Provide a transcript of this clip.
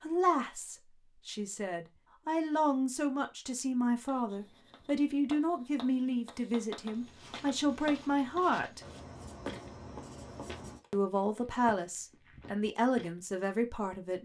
"Alas," she said, "I long so much to see my father, that if you do not give me leave to visit him, I shall break my heart." Of all the palace, and the elegance of every part of it,